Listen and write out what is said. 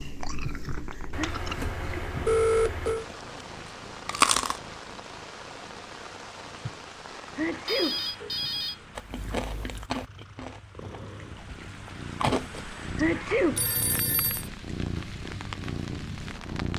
(no speech)